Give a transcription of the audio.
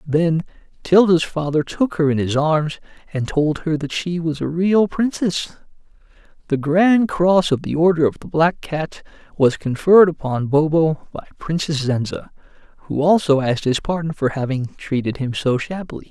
Then Tilda's father took her in his arms and told her that she was a real princess. The Grand Cross of the Order of the Black Cat was conferred upon Bobo by Princess Zenza, who also asked his pardon for having treated him so shabbily.